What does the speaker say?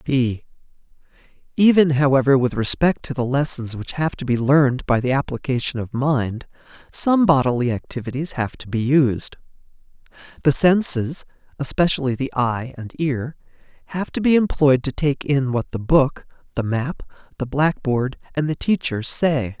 B. Even, however, with respect to the lessons which have to be learned by the application of mind, some bodily activities have to be used. The senses, especially the eye and ear, have to be employed to take in what the book, the map, the blackboard, and the teacher say.